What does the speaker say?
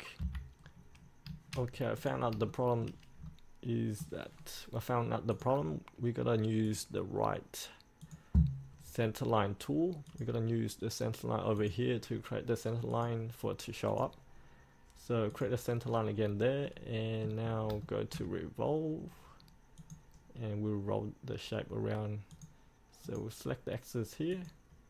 Okay, I found out the problem is that we gotta use the right center line tool. We're gonna use the center line over here to create the center line for it to show up. So create a center line again there, and now go to revolve, and we'll roll the shape around. So we'll select the axis here,